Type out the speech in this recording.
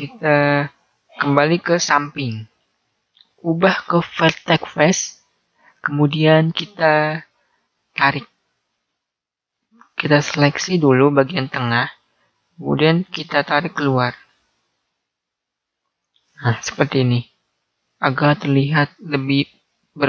Kita kembali ke samping. Ubah ke vertex face. Kemudian kita tarik. Kita seleksi dulu bagian tengah. Kemudian kita tarik keluar. Nah, seperti ini. Agar terlihat lebih